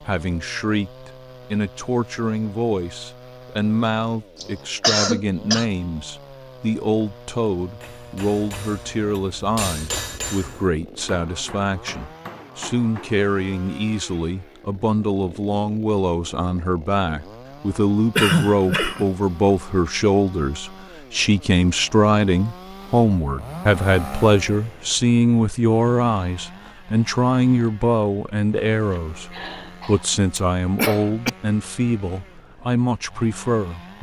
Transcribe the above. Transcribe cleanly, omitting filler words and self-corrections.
having shrieked in a torturing voice and mouthed extravagant names, the old toad rolled her tearless eyes with great satisfaction, soon carrying easily a bundle of long willows on her back. With a loop of rope over both her shoulders, she came striding homeward. Have had pleasure seeing with your eyes and trying your bow and arrows, but since I am old and feeble, I much prefer